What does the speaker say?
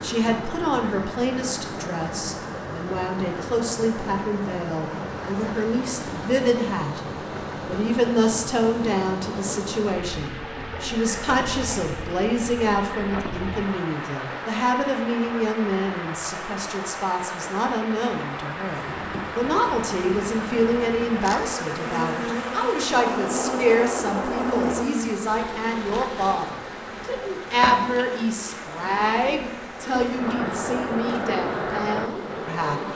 She had put on her plainest dress, and wound a closely patterned veil over her least vivid hat, but even thus toned down to the situation, she was conscious of blazing out from it inconveniently. The habit of meeting young men in sequestered spots was not unknown to her. The novelty was in feeling any embarrassment about it. "I wish I could scare some people as easy as I can your father. Didn't Abner E. Spragg tell you he'd see me downtown?"